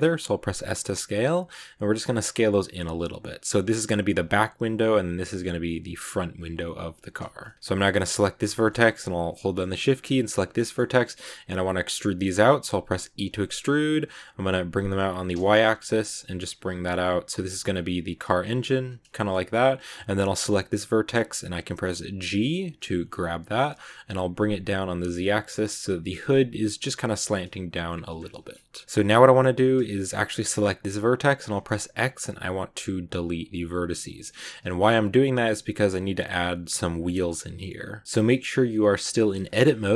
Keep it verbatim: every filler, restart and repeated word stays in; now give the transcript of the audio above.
there, so I'll press S to scale, and we're just going to scale those in a little bit. So this is going to be the back window, and this is going to be the front window of the car. So I'm now going to select this vertex, and I'll hold down the shift key and select this vertex, and I want to extrude these out, so I'll press E to extrude. I'm going to bring them out on the y-axis and just bring that out. So this is going to be the car engine, kind of like that, and then I'll select this vertex, and I can press G to grab that, and I'll bring it down on the z-axis so the hood is just kind of slanting down a little bit. So now what I want to do is actually select this vertex, and I'll press X, and I want to delete the vertices. And why I'm doing that is because I need to add some wheels in here. So make sure you are still in edit mode.